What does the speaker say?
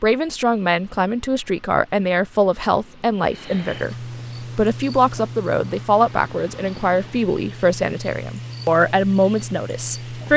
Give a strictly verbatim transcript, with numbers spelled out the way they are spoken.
Brave and strong men climb into a streetcar, and they are full of health and life and vigor. But a few blocks up the road, they fall out backwards and inquire feebly for a sanitarium, or at a moment's notice. For